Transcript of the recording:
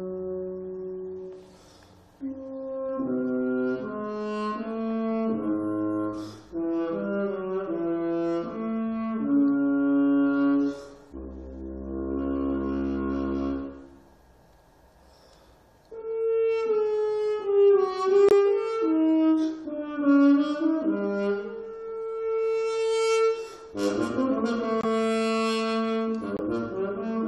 (no speech)